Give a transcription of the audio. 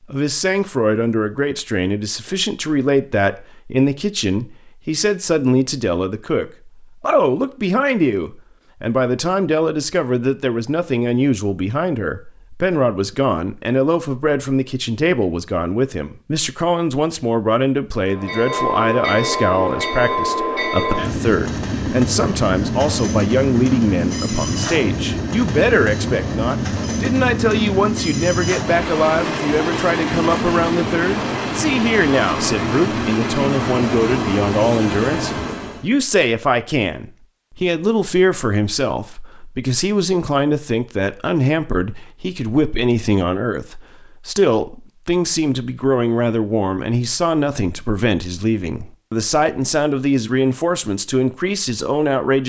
of his sang-froid under a great strain, it is sufficient to relate that, in the kitchen, he said suddenly to Della the cook, "Oh, look behind you!" And by the time Della discovered that there was nothing unusual behind her, Penrod was gone, and a loaf of bread from the kitchen table was gone with him. Mr. Collins once more brought into play the dreadful eye to eye scowl as practised up at the Third, and sometimes also by young leading men upon the stage. "You better expect not. Didn't I tell you once you'd never get back alive if you ever tried to come up around the Third? See here now," said Root, in the tone of one goaded beyond all endurance. "You say if I can." He had little fear for himself, because he was inclined to think that, unhampered, he could whip anything on earth. Still, things seemed to be growing rather warm, and he saw nothing to prevent his leaving. The sight and sound of these reinforcements to increase his own outrageous